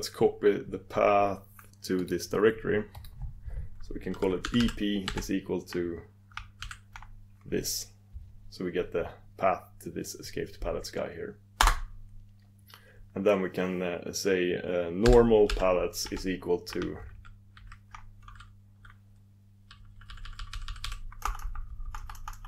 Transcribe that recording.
Let's copy the path to this directory. So we can call it EP is equal to this. So we get the path to this escaped palettes guy here. And then we can say normal palettes is equal to